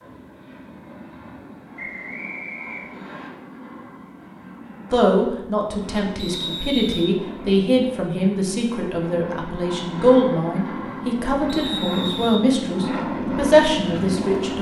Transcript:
Though, not to tempt his cupidity, they hid from him the secret of their Appalachian gold mine, he coveted for his royal mistress the possession of this rich